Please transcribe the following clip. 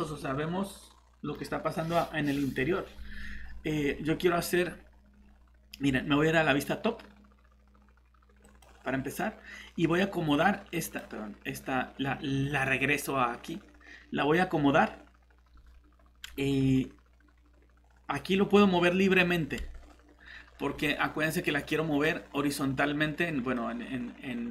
O sea, vemos lo que está pasando en el interior. Yo quiero hacer, miren, me voy a ir a la vista top para empezar y voy a acomodar esta, la regreso aquí, la voy a acomodar. Aquí lo puedo mover libremente porque acuérdense que la quiero mover horizontalmente, bueno, en